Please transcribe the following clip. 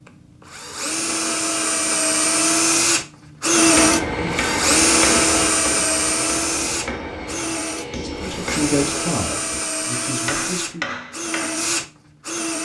Go to 5, which is what this